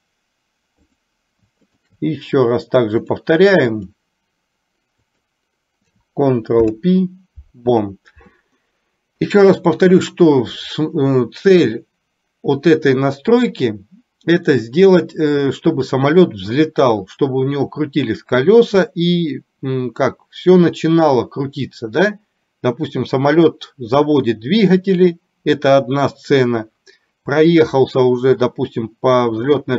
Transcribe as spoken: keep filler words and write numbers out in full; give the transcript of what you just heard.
Еще раз также повторяем. контрол-P, Bond. Еще раз повторю, что цель от этой настройки это сделать, чтобы самолет взлетал, чтобы у него крутились колеса и как все начинало крутиться, да? Допустим, самолет заводит двигатели, это одна сцена. Проехался уже, допустим, по взлетной